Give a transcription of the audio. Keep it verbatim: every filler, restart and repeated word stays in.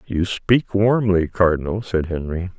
"You speak warmly, Cardinal," said Henry.